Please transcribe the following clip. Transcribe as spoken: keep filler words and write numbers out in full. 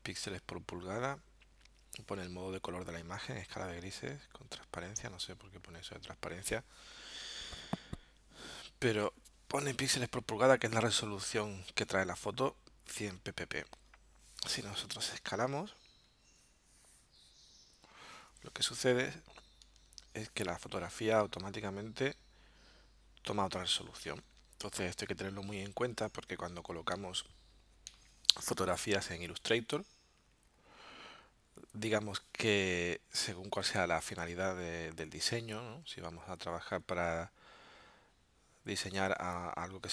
píxeles por pulgada. Pone el modo de color de la imagen, escala de grises, con transparencia, no sé por qué pone eso de transparencia. Pero pone píxeles por pulgada, que es la resolución que trae la foto, cien p p p. Si nosotros escalamos, lo que sucede es que la fotografía automáticamente toma otra resolución. Entonces esto hay que tenerlo muy en cuenta, porque cuando colocamos fotografías en Illustrator, digamos que según cuál sea la finalidad de, del diseño, ¿no? Si vamos a trabajar para diseñar a algo que